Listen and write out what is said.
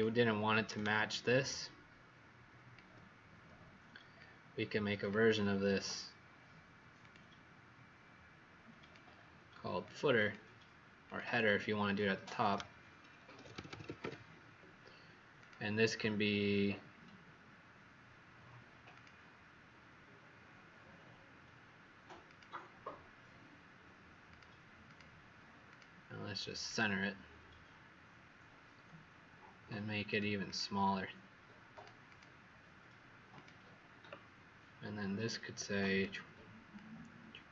we didn't want it to match this, we can make a version of this called footer, or header if you want to do it at the top. And this can be let's just center it and make it even smaller. And then this could say